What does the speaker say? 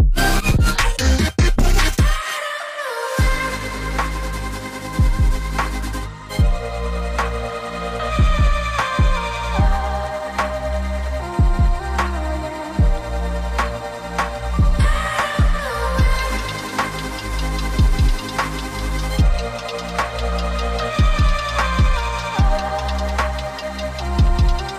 (no speech)